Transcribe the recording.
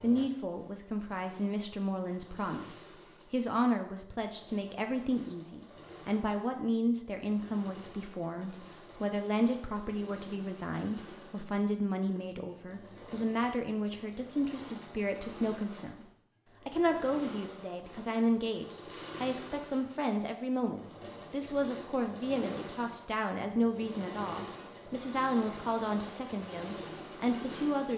The needful was comprised in Mr. Morland's promise. His honor was pledged to make everything easy, and by what means their income was to be formed, whether landed property were to be resigned or funded money made over, was a matter in which her disinterested spirit took no concern. "I cannot go with you today because I am engaged. I expect some friends every moment." This was, of course, vehemently talked down as no reason at all. Mrs. Allen was called on to second him, and the two others